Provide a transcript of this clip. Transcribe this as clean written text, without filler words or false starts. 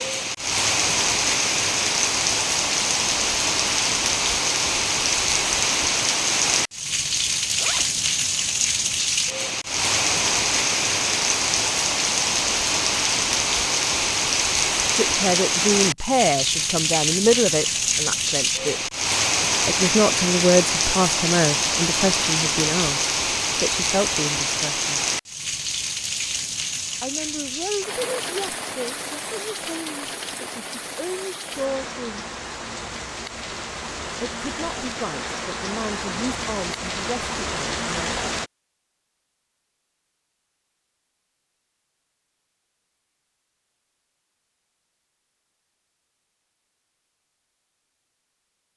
took care that the green pear should come down in the middle of it, and that clenched it. It was not till the words had passed her mouth and the question had been asked that she felt the indiscretion. I remember well that it was yesterday, that was the only sure thing. It could not be right that the man who used arms and rescued her